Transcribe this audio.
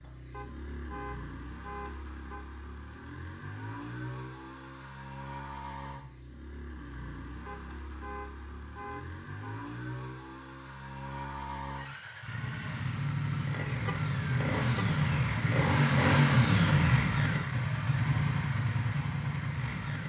(no speech)